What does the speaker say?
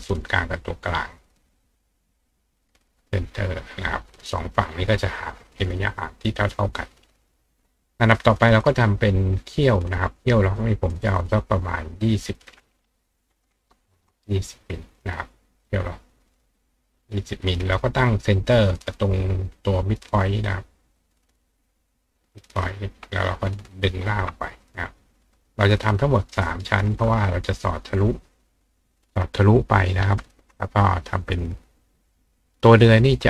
ศูนย์กลางกับตัวกลางเซนเตอร์นะครับ2ฝั่งนี้ก็จะห่างเป็นระยะห่างที่เท่ากันอันดับต่อไปเราก็ทำเป็นเขี้ยวนะครับเขี้ยวเราให้ผมจะเอาสักประมาณ20มิลนะครับเขี้ยวเรา20มิลเราก็ตั้งเซนเตอร์ตรงตัวมิดพอยต์นะครับมิดพอยต์แล้วเราก็ดึงล่าออกไปนะครับเราจะทำทั้งหมด3ชั้นเพราะว่าเราจะสอดทะลุไปนะครับแล้วก็ทำเป็นตัวเดือยนี่จะ